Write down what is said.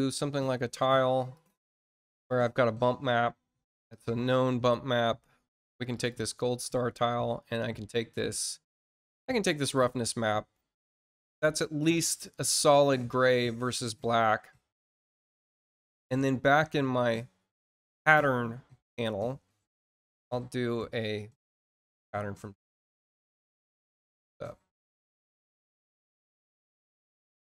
do something like a tile where I've got a bump map. It's a known bump map. We can take this gold star tile and I can take this roughness map. That's at least a solid gray versus black. And then back in my pattern panel, I'll do a pattern from up.